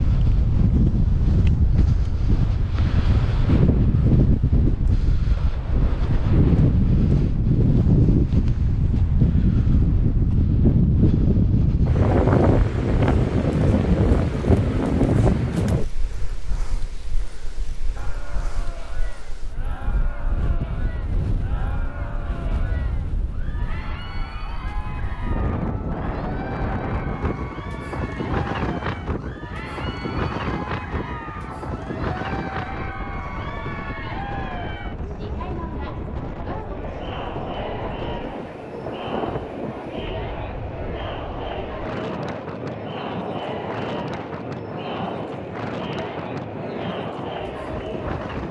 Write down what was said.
(no speech)